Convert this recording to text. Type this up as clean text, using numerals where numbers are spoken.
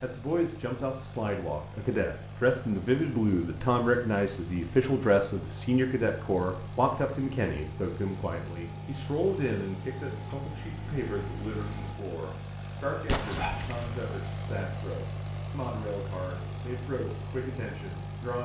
As the boys jumped off the slidewalk, a cadet, dressed in the vivid blue that Tom recognized as the official dress of the Senior Cadet Corps, walked up to McKenny and spoke to him quietly. He strolled in and picked up a crumpled sheets of paper that littered on the floor. Stark entered Tom's efforts to stack throat. Come on, railcar. They approached, quick attention, drawing